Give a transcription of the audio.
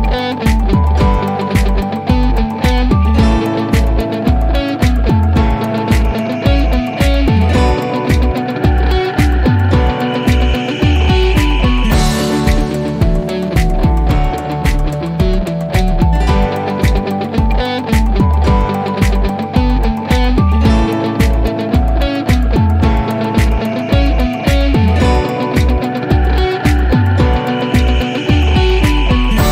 (no speech)